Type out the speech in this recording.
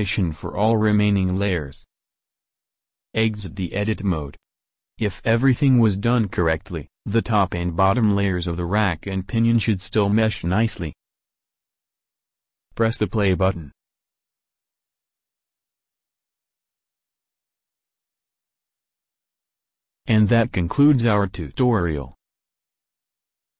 for all remaining layers. Exit the edit mode. If everything was done correctly, the top and bottom layers of the rack and pinion should still mesh nicely. Press the play button. And that concludes our tutorial.